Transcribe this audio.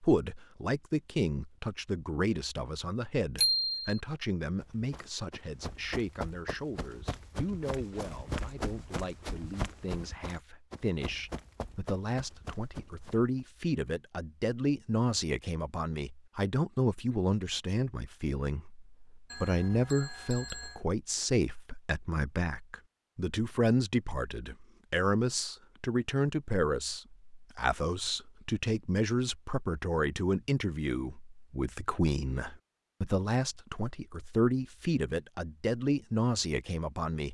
would, like the king, touch the greatest of us on the head, and touching them make such heads shake on their shoulders. You know well that I don't like to leave things half-finished. With the last 20 or 30 feet of it, a deadly nausea came upon me. I don't know if you will understand my feeling, but I never felt quite safe at my back. The two friends departed, Aramis to return to Paris, Athos to take measures preparatory to an interview with the Queen. With the last 20 or 30 feet of it, a deadly nausea came upon me.